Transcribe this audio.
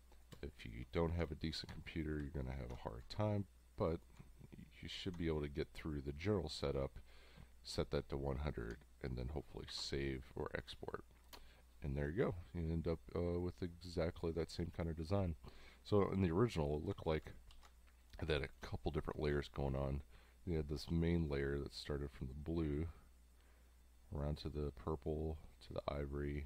If you don't have a decent computer, you're going to have a hard time, but you should be able to get through the general setup, set that to 100, and then hopefully save or export. And there you go. You end up with exactly that same kind of design. So in the original, it looked like it had a couple different layers going on. You had this main layer that started from the blue around to the purple, to the ivory,